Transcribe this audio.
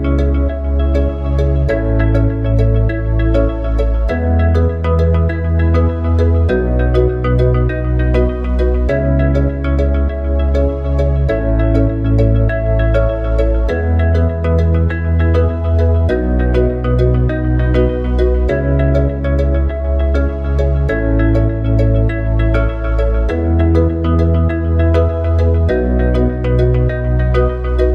(no speech)